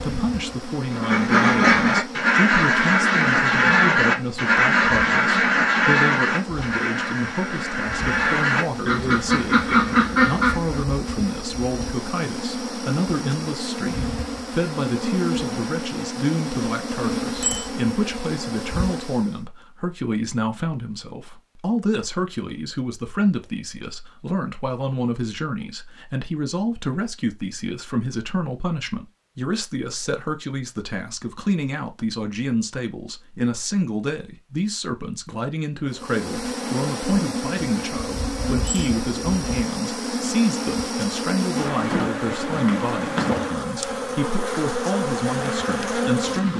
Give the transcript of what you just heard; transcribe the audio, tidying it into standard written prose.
To punish the 49 Grammarians, Jupiter cast them into the utter darkness with black clouds, where they were ever engaged in the hopeless task of pouring water into the sea. Not far remote from this rolled Cocytus, another endless stream, fed by the tears of the wretches doomed to black Tartarus, in which place of eternal torment Hercules now found himself. All this Hercules, who was the friend of Theseus, learnt while on one of his journeys, and he resolved to rescue Theseus from his eternal punishment. Eurystheus set Hercules the task of cleaning out these Augean stables in a single day. These serpents, gliding into his cradle, were on the point of biting the child, when he, with his own hands, seized them and strangled the life out of their slimy bodies. He put forth all his mighty strength and strummed